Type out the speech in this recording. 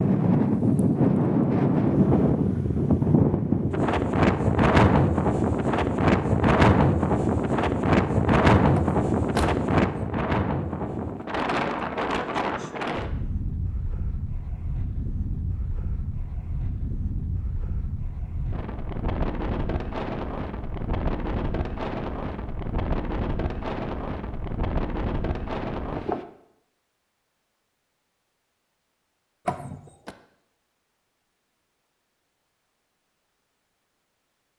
(no speech)